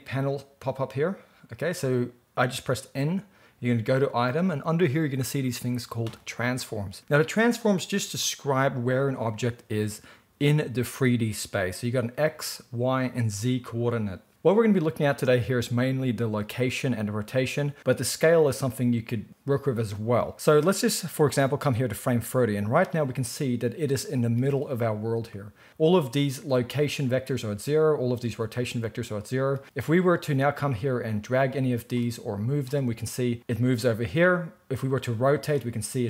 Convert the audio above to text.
panel pop up here. Okay, so I just pressed N. You're going to go to item, and under here, you're going to see these things called transforms. Now the transforms just describe where an object is in the 3D space. So you got an X, Y, and Z coordinate. What we're going to be looking at today here is mainly the location and the rotation, but the scale is something you could work with as well. So let's just, for example, come here to frame 30, and right now we can see that it is in the middle of our world here. All of these location vectors are at 0, all of these rotation vectors are at 0. If we were to now come here and drag any of these or move them, we can see it moves over here. If we were to rotate, we can see